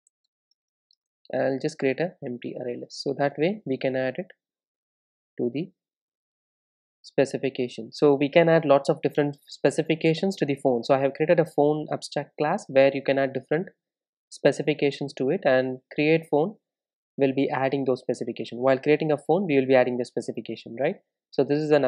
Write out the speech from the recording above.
I'll just create an empty array list, so that way we can add it to the specification. So we can add lots of different specifications to the phone. So I have created a phone abstract class where you can add different specifications to it, and create phone will be adding those specifications. While creating a phone, we will be adding the specification, right? So this is an